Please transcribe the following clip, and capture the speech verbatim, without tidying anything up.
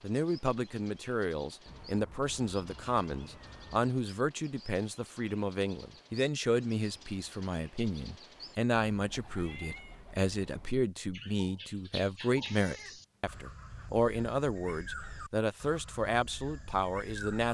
the new Republican materials in the persons of the Commons, on whose virtue depends the freedom of England. He then showed me his piece for my opinion, and I much approved it, as it appeared to me to have great merit. After, or in other words, that a thirst for absolute power is the natural